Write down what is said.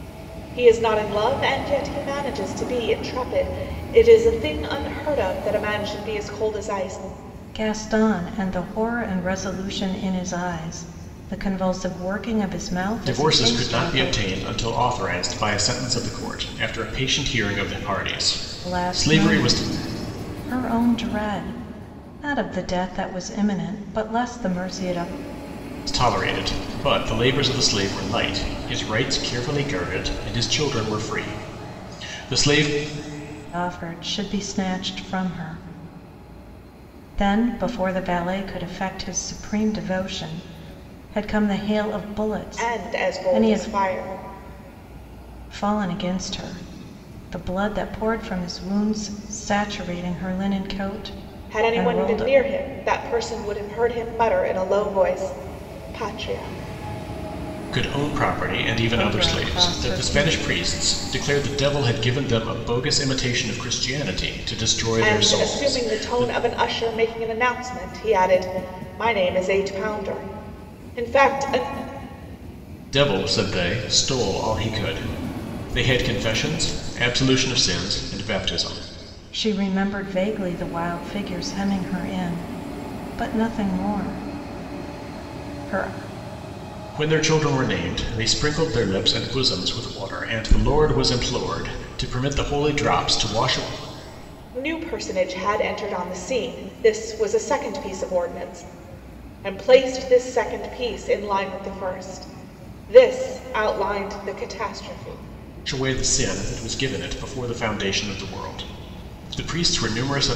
He is not in love, and yet he manages to be intrepid. It is a thing unheard of that a man should be as cold as ice. Gaston, and the horror and resolution in his eyes, the convulsive working of his mouth. Divorces could not be obtained until authorized by a sentence of the court, after a patient hearing of the parties. Slavery was her own dread, not of the death that was imminent, but less the mercy it tolerated. But the labors of the slave were light, his rights carefully guarded, and his children were free. The slave offered should be snatched from her. Then, before the valet could effect his supreme devotion, had come the hail of bullets, and as bold as fire, fallen against her, the blood that poured from his wounds saturating her linen coat. Had anyone been near him, that person would have heard him mutter in a low voice, "Patria." Could own property, and even other slaves, that the Spanish priests declared the devil had given them a bogus imitation of Christianity to destroy their souls. And assuming the tone of an usher making an announcement, he added, "My name is 8-Pounder. In fact, devil, said they, stole all he could. They had confessions, absolution of sins, and baptism. She remembered vaguely the wild figures hemming her in, but nothing more. When their children were named, they sprinkled their lips and bosoms with water, and the Lord was implored to permit the holy drops to wash away. A new personage had entered on the scene. This was a second piece of ordinance, and placed this second piece in line with the first. This outlined the catastrophe. Wash away the sin that was given it before the foundation of the world. The priests were numerous